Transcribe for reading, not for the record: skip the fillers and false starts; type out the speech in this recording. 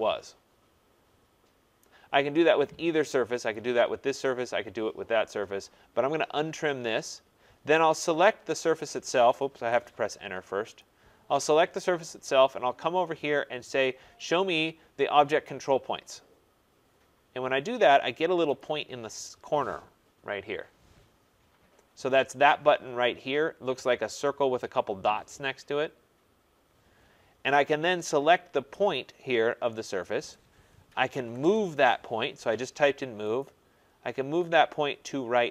was. I can do that with either surface. I could do that with this surface. I could do it with that surface. But I'm going to untrim this. Then I'll select the surface itself. Oops, I have to press Enter first. I'll select the surface itself, and I'll come over here and say, show me the object control points. And when I do that, I get a little point in the corner right here. So that's that button right here. It looks like a circle with a couple dots next to it. And I can then select the point here of the surface. I can move that point. So I just typed in move. I can move that point to right